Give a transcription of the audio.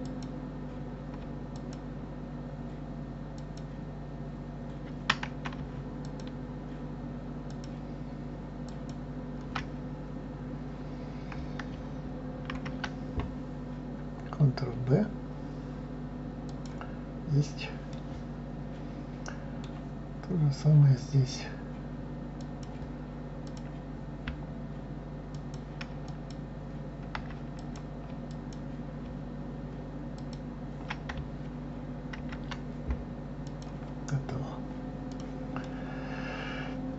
Ctrl-B. Есть. То же самое здесь. Готово.